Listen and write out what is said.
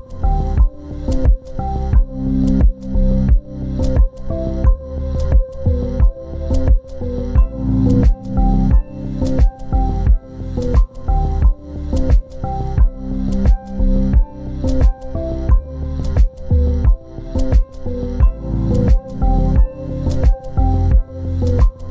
(no speech)